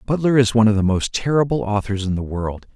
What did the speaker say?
Butler is one of the most terrible authors in the world.